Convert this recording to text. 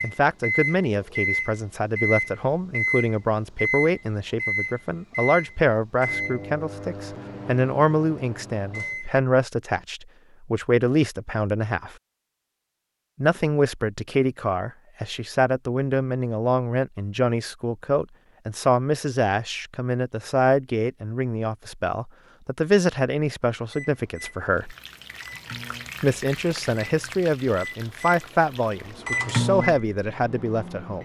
In fact, a good many of Katie's presents had to be left at home, including a bronze paperweight in the shape of a griffin, a large pair of brass screw candlesticks, and an ormolu inkstand with a pen rest attached, which weighed at least 1.5 pounds. Nothing whispered to Katie Carr, as she sat at the window mending a long rent in Johnny's school coat and saw Mrs. Ashe come in at the side gate and ring the office bell, that the visit had any special significance for her. Miss Inches sent a history of Europe in 5 fat volumes, which was so heavy that it had to be left at home.